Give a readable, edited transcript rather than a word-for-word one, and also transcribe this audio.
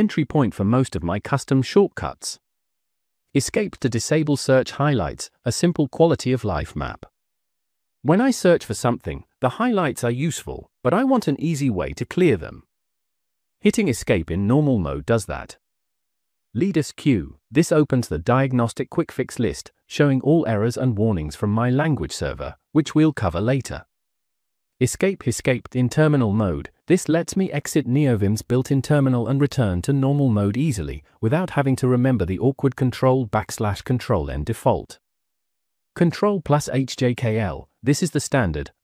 entry point for most of my custom shortcuts. Escape to disable search highlights, a simple quality of life map. When I search for something, the highlights are useful, but I want an easy way to clear them. Hitting escape in normal mode does that. Leaders queue. This opens the diagnostic quick fix list, showing all errors and warnings from my language server, which we'll cover later. Escape in terminal mode. This lets me exit NeoVim's built-in terminal and return to normal mode easily, without having to remember the awkward Control/Control-N default. Control+HJKL. This is the standard,